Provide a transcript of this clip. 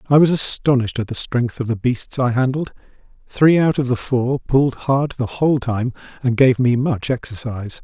I was astonished at the strength of the beasts I handled. 3 out of the 4 pulled hard the whole time and gave me much exercise.